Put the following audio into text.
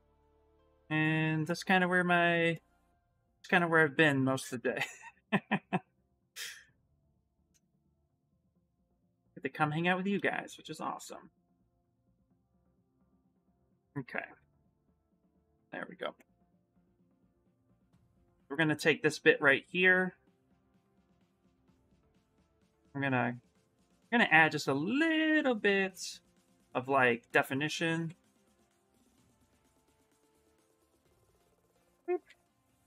And that's kind of where I've been most of the day. Get to come hang out with you guys, which is awesome. Okay. There we go. We're going to take this bit right here. I'm gonna add just a little bit of like definition.